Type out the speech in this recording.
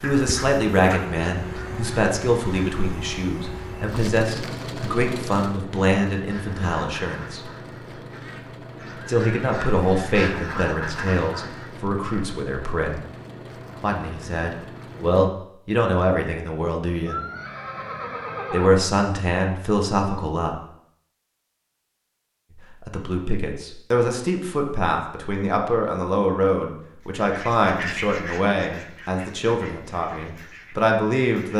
He was a slightly ragged man who spat skillfully between his shoes and possessed a great fund of bland and infantile assurance. Still, he could not put a whole faith in veterans' tales, for recruits were their prey. Finally he said, "Well, you don't know everything in the world, do you?" They were a sun-tanned, philosophical lot. At the Blue Pickets, there was a steep footpath between the upper and the lower road, which I climbed to shorten the way, as the children had taught me, but I believed that